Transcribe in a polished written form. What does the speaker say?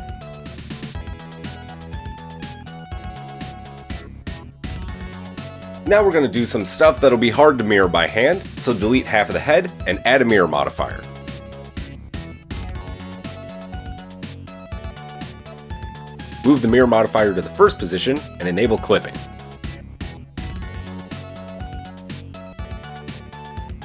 Now we're going to do some stuff that'll be hard to mirror by hand, so delete half of the head and add a mirror modifier. Move the mirror modifier to the first position and enable clipping.